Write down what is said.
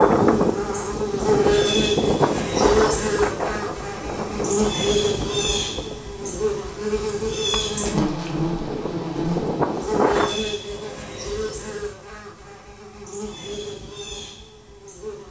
(no speech)